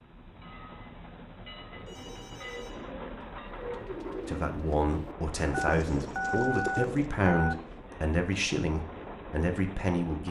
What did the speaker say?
To that 1 or 10,000, all that every pound and every shilling and every penny will